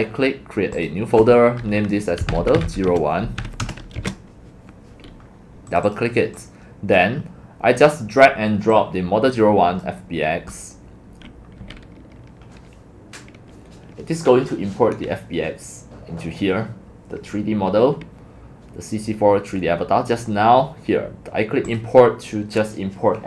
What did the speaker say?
click, create a new folder, name this as model 01, double click it. Then I just drag and drop the model 01 FBX. It is going to import the FBX into here, the 3D model, the CC4 3D avatar. Just now here, I click import to just import